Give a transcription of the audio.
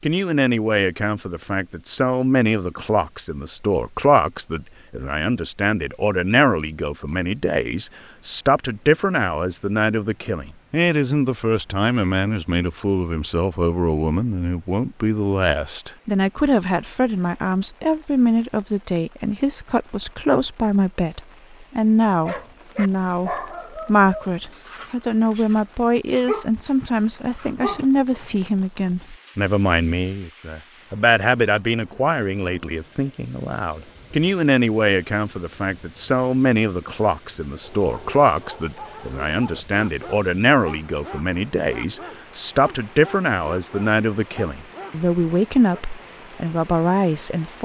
Can you in any way account for the fact that so many of the clocks in the store, clocks that, as I understand it, ordinarily go for many days, stopped at different hours the night of the killing? It isn't the first time a man has made a fool of himself over a woman, and it won't be the last. Then I could have had Fred in my arms every minute of the day, and his cot was close by my bed. And now, Margaret, I don't know where my boy is, and sometimes I think I shall never see him again. Never mind me. It's a bad habit I've been acquiring lately of thinking aloud. Can you in any way account for the fact that so many of the clocks in the store, clocks that, as I understand it, ordinarily go for many days, stopped at different hours the night of the killing? Though we waken up and rub our eyes and